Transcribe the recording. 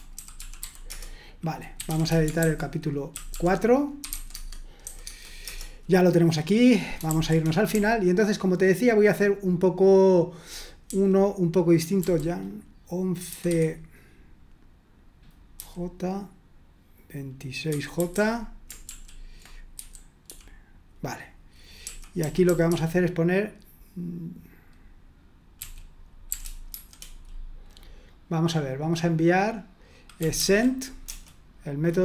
Vale, vamos a editar el capítulo 4. Ya lo tenemos aquí, vamos a irnos al final. Y entonces, como te decía, voy a hacer un poco distinto. Ya 11J, 26J. Vale. Y aquí lo que vamos a hacer es poner... Vamos a ver, vamos a enviar send, el método